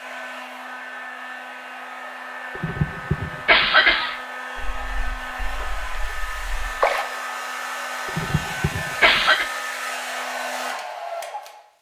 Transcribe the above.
(no speech)